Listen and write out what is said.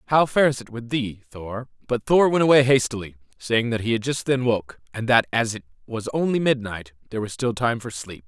"How fares it with thee, Thor?" But Thor went away hastily, saying that he had just then woke, and that as it was only midnight, there was still time for sleep.